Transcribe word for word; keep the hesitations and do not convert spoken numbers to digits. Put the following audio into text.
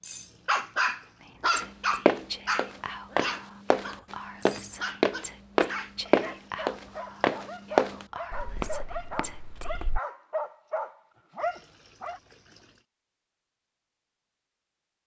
to D J Outlaw. You are listening to D J Outlaw. You are listening to D.